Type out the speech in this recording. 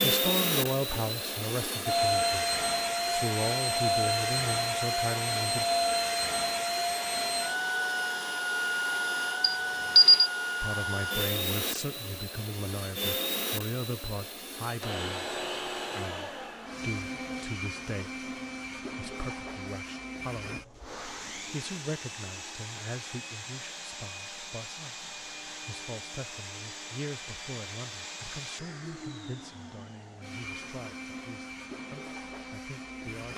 They stormed the royal palace and arrested the king and queen, slew all who bore middle names or title and part of my brain was certainly becoming maniacal, while the other part, I believe, and do to this day, is perfectly rational. He soon recognized him as the English spy Barsac. His false testimony, years before in London, had come so convincing Darnay when he was tried for treason. I think the